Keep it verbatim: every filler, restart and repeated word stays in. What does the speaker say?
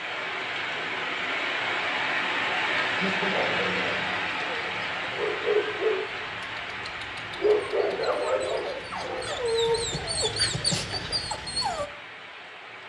(no speech)